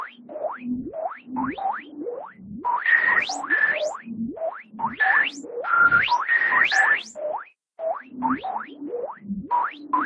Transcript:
(no speech)